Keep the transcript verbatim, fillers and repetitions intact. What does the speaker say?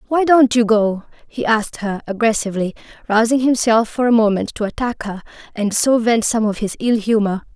"Why don't you go?" he asked her aggressively, rousing himself for a moment to attack her and so vent some of his ill humor.